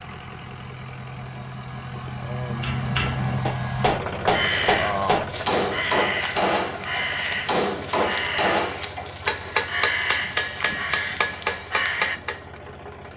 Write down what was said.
(no speech)